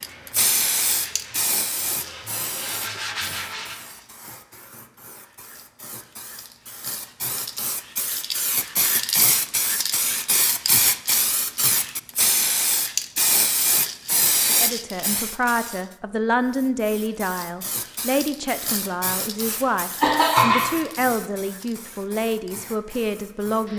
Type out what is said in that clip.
Editor and proprietor of the London Daily Dial, Lady Chetwynglyle is his wife, and the two elderly youthful ladies who appeared as Bologna